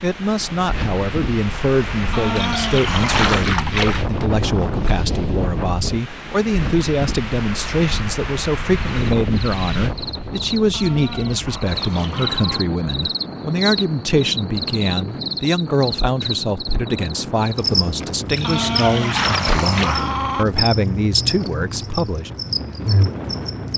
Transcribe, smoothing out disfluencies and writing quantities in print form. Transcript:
It must not, however, be inferred from the foregoing statements regarding the great intellectual capacity of Laura Bassi, or the enthusiastic demonstrations that were so frequently made in her honor, that she was unique in this respect among her countrywomen. When the argumentation began, the young girl found herself pitted against 5 of the most distinguished scholars of Bologna, or of having these 2 works published.